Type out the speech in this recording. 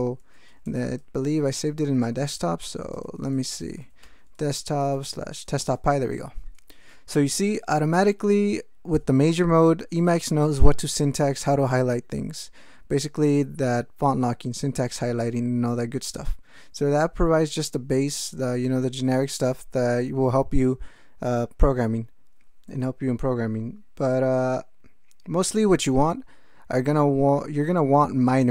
I believe I saved it in my desktop, so let me see, desktop/test.py, there we go. So you see, automatically with the major mode, Emacs knows what to syntax, how to highlight things. Basically that font locking, syntax highlighting, and all that good stuff. So that provides just the base, the generic stuff that will help you programming. But mostly what you want, you're gonna want minor